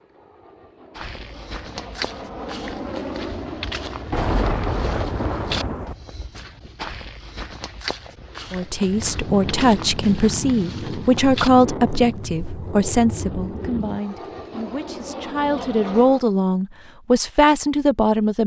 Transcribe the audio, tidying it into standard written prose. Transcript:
or taste or touch can perceive, which are called objective or sensible combined, in which his childhood had rolled along, was fastened to the bottom of the